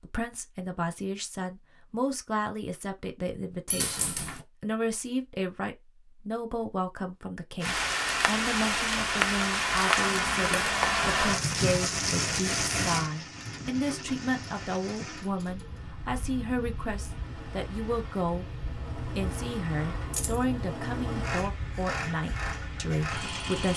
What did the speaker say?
The prince and the vazir's son most gladly accepted the invitation, and received a right noble welcome from the king. On the mention of the name Abu Sidi, the prince gave a deep sigh. In this treatment of the old woman, I see her request that you will go and see her during the coming fortnight with the